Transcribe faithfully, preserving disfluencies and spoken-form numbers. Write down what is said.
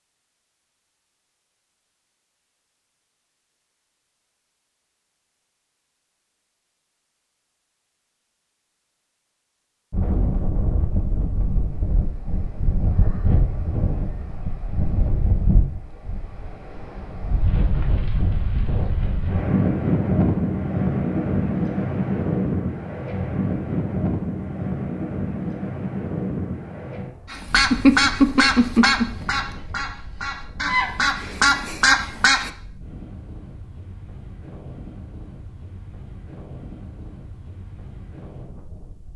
(no speech)